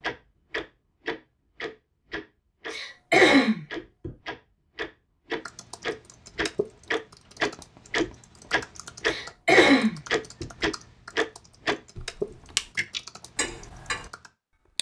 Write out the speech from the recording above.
(no speech)